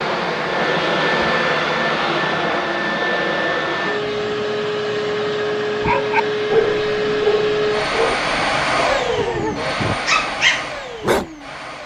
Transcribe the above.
(no speech)